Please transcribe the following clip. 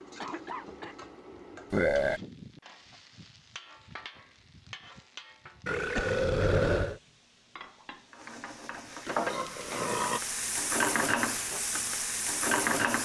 (no speech)